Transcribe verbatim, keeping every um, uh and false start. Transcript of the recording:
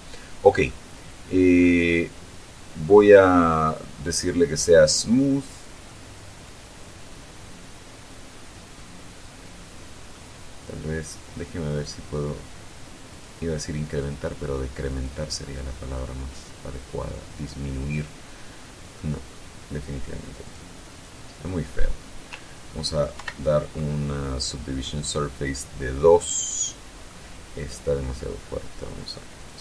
Ok, eh, voy a decirle que sea smooth. Tal vez, déjeme ver si puedo, iba a decir incrementar, pero decrementar sería la palabra más adecuada. Disminuir, no, definitivamente no. Es muy feo. Vamos a dar una subdivision surface de dos. Está demasiado fuerte. Vamos a